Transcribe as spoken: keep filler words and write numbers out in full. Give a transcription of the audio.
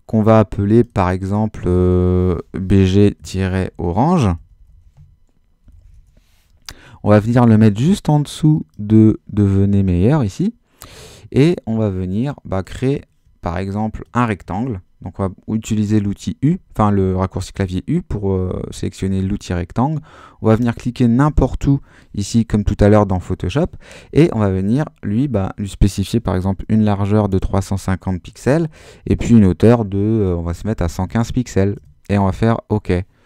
qu'on va appeler par exemple euh, B G-orange. On va venir le mettre juste en dessous de devenez meilleur ici. Et on va venir bah, créer par exemple un rectangle. Donc on va utiliser l'outil U, enfin le raccourci clavier U pour euh, sélectionner l'outil rectangle. On va venir cliquer n'importe où ici comme tout à l'heure dans Photoshop. Et on va venir lui, bah, lui spécifier par exemple une largeur de trois cent cinquante pixels. Et puis une hauteur de, euh, on va se mettre à cent quinze pixels. Et on va faire OK.